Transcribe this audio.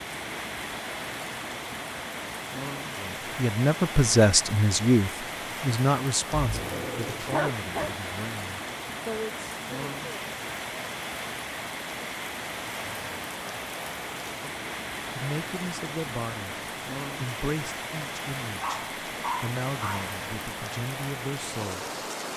he had never possessed in his youth, was not responsible for the calamity of his reign. The nakedness of their body embraced each image, amalgamated with the virginity of their soul.